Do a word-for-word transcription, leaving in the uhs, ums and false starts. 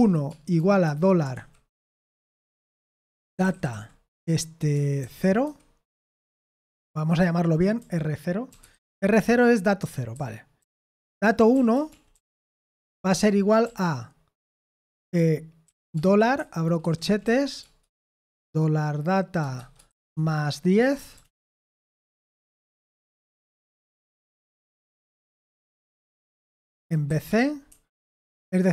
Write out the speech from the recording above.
uno igual a dólar data este cero. Vamos a llamarlo bien, R cero. R cero es dato cero, vale. Dato uno va a ser igual a eh, dólar, abro corchetes, dólar data más diez. En B C.